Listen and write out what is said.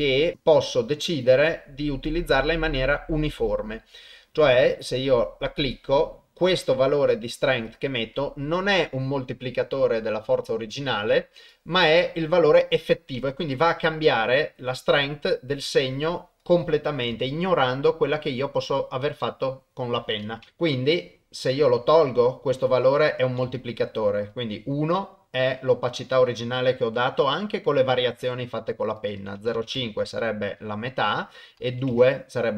e posso decidere di utilizzarla in maniera uniforme. Cioè, se io la clicco, questo valore di strength che metto non è un moltiplicatore della forza originale, ma è il valore effettivo, e quindi va a cambiare la strength del segno completamente, ignorando quella che io posso aver fatto con la penna. Quindi se io lo tolgo, questo valore è un moltiplicatore, quindi 1 è l'opacità originale che ho dato anche con le variazioni fatte con la penna, 0,5 sarebbe la metà e 2 sarebbe